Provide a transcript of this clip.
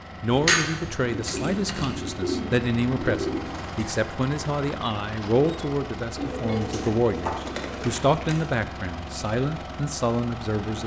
nor did he betray the slightest consciousness that any were present, except when his haughty eye rolled toward the dusky forms of the warriors, who stalked in the background, silent and sullen observers